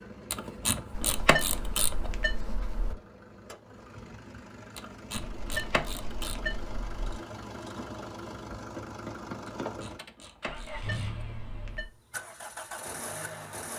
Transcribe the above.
(no speech)